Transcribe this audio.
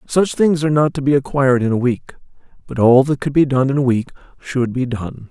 Such things are not to be acquired in a week, but all that could be done in a week should be done.